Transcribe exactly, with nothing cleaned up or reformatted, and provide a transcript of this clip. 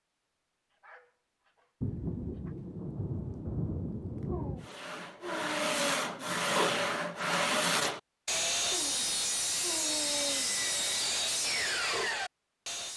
(no speech)